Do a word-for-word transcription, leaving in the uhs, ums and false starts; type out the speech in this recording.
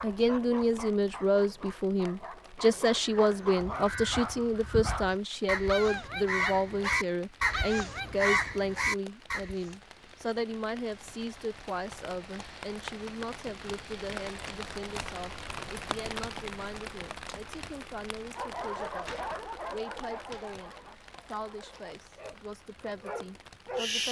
Again, Dunya's image rose before him, just as she was when, after shooting the first time, she had lowered the revolver in terror and gazed blankly at him, so that he might have seized her twice over, and she would not have lifted her hand to defend herself if he had not reminded her. They took him finally to a treasure box, where he played for the rent. Childish face. It was depravity. It was the